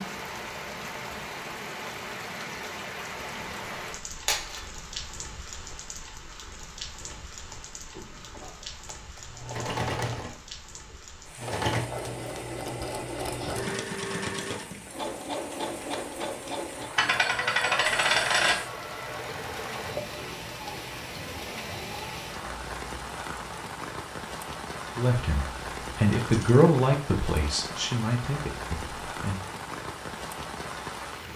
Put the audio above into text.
Left him, and if the girl liked the place, she might take it.